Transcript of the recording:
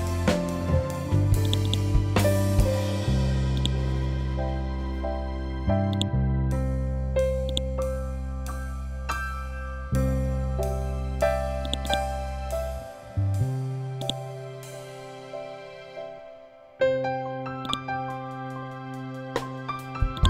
(no speech)